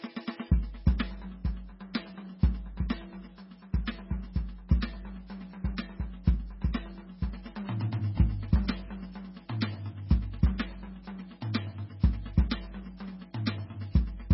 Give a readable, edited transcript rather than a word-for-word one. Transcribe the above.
(no speech)